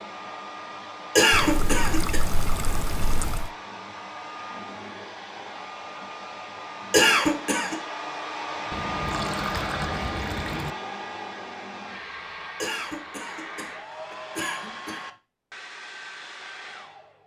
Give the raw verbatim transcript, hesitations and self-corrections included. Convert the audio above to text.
(no speech)